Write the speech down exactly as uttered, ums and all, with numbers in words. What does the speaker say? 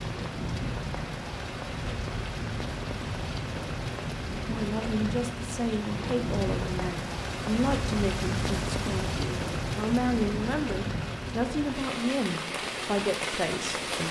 I'm just saying I hate all of that. I'd like to make him think squarely. Now, Marion, remember, nothing about him. If I get thanks from